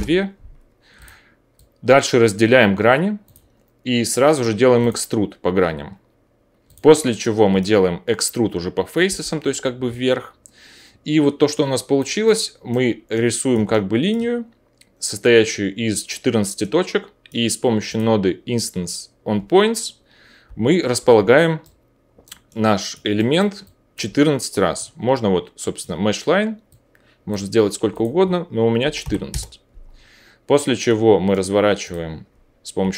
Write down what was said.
2. Дальше разделяем грани и сразу же делаем экструд по граням. После чего мы делаем экструд уже по фейсесам, то есть как бы вверх. И вот то, что у нас получилось, мы рисуем как бы линию, состоящую из 14 точек. И с помощью ноды InstanceOnPoints мы располагаем наш элемент 14 раз. Можно вот, собственно, meshLine. Можно сделать сколько угодно, но у меня 14. После чего мы разворачиваем с помощью